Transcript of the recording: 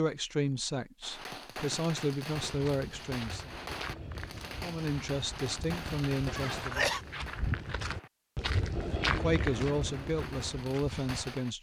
extreme sects, precisely because they were extremes. Common interest distinct from the interest of the Quakers were also guiltless of all offence against